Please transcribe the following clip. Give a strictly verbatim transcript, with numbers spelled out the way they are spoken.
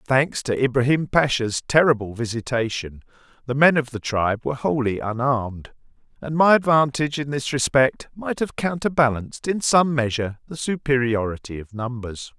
Thanks to Ibrahim Pasha's terrible visitation, the men of the tribe were wholly unarmed, and my advantage in this respect might have counterbalanced in some measure the superiority of numbers.